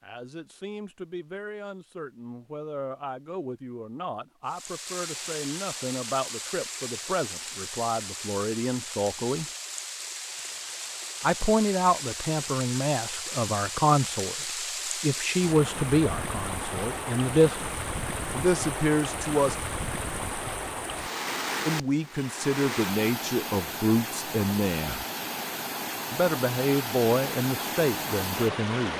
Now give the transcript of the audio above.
As it seems to be very uncertain whether I go with you or not, I prefer to say nothing about the trip for the present, replied the Floridian sulkily. I pointed out the tampering mask of our consort, if she was to be our consort, in the distance. This appears to us, when we consider the nature of brutes and man. Better behaved boy in the state than Griffin Reed.